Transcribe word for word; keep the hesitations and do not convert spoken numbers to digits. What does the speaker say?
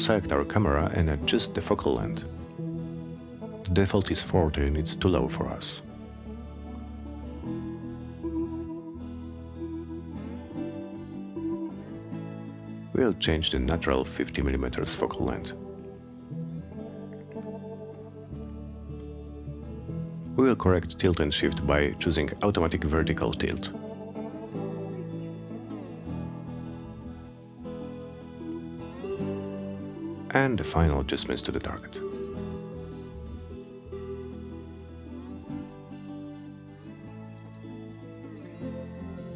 Select our camera and adjust the focal length. The default is forty and it's too low for us. We'll change the natural fifty millimeter focal length. We will correct tilt and shift by choosing automatic vertical tilt. And the final adjustments to the target.